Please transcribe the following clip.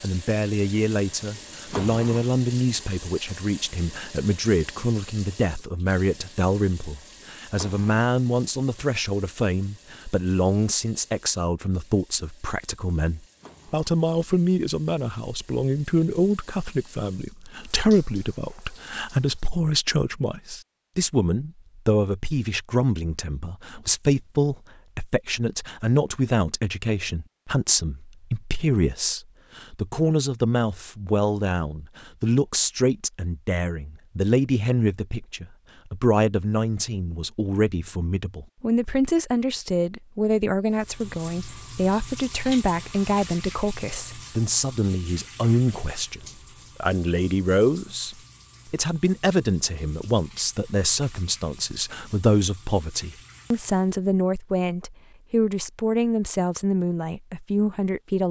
And then barely a year later, the line in a London newspaper which had reached him at Madrid chronicling the death of Marriott Dalrymple, as of a man once on the threshold of fame, but long since exiled from the thoughts of practical men. "About a mile from me is a manor house belonging to an old Catholic family, terribly devout, and as poor as church mice." This woman, though of a peevish, grumbling temper, was faithful, affectionate, and not without education, handsome, imperious, the corners of the mouth well down, the look straight and daring. The Lady Henry of the picture, a bride of 19, was already formidable. When the princes understood whither the Argonauts were going, they offered to turn back and guide them to Colchis. Then suddenly his own question, "And Lady Rose?" It had been evident to him at once that their circumstances were those of poverty. The sons of the north wind, who were disporting themselves in the moonlight a few hundred feet